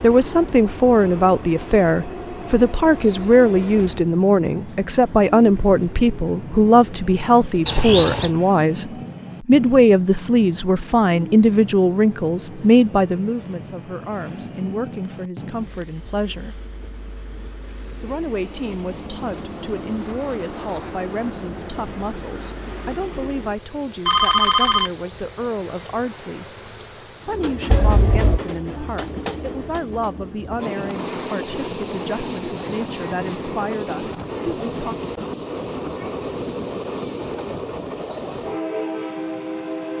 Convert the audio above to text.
There was something foreign about the affair, for the park is rarely used in the morning, except by unimportant people who love to be healthy, poor, and wise. Midway of the sleeves were fine, individual wrinkles made by the movements of her arms in working for his comfort and pleasure. The runaway team was tugged to an inglorious halt by Remsen's tough muscles. "I don't believe I told you that my governor was the Earl of Ardsley. Funny you should bob against him in the park. It was our love of the unerring, artistic adjustment of nature that inspired us.